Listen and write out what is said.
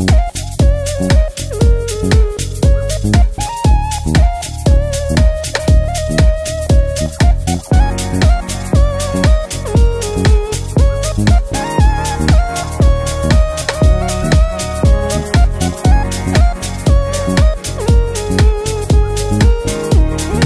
(no speech)